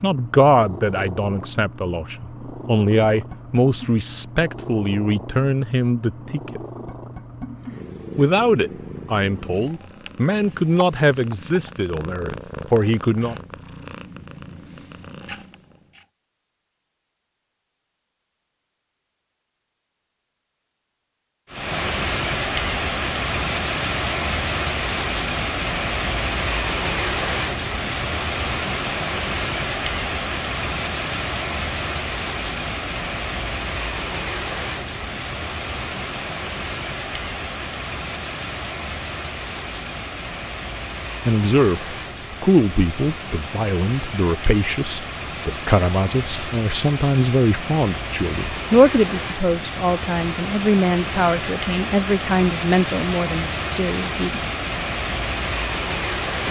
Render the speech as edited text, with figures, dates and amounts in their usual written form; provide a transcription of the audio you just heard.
Not God that I don't accept the lotion. Only I most respectfully return him the ticket. Without it, I am told, man could not have existed on Earth, for he could not and observe. Cruel people, the violent, the rapacious, the Karamazovs, are sometimes very fond of children. Nor could it be supposed at all times in every man's power to attain every kind of mental more than exterior beauty.